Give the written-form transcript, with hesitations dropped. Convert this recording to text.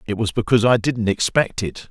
It was because I didn't expect it.